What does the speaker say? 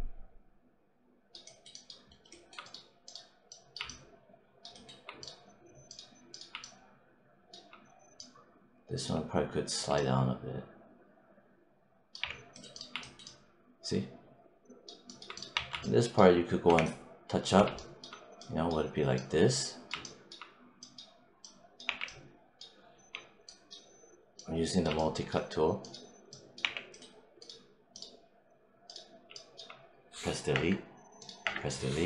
This one probably could slide down a bit. See? In this part you could go and touch up. You know, would it be like this? I'm using the multi-cut tool. Press delete. Press delete.